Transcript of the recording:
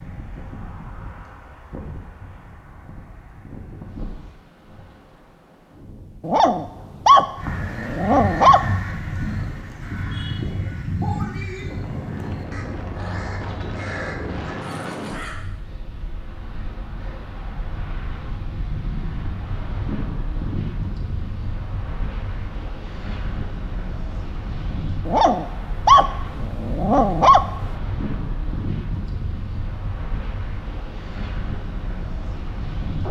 (no speech)